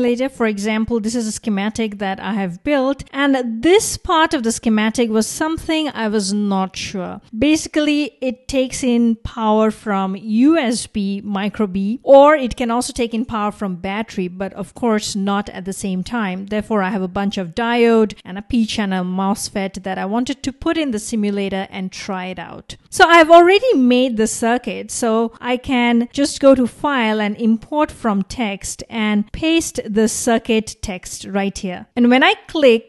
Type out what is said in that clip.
later. For example, this is a schematic that I have built, and this part of the schematic was something I was not sure. Basically, it takes in power from USB micro B, or it can also take in power from battery, but of course not at the same time. Therefore, I have a bunch of diode and a P-channel MOSFET that I wanted to put in the simulator and try it out. So I've already made the circuit, so I can just go to File and Import from Text and paste the circuit text right here. And when I click